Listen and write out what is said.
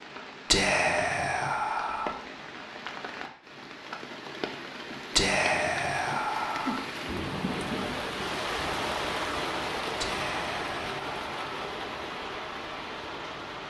(no speech)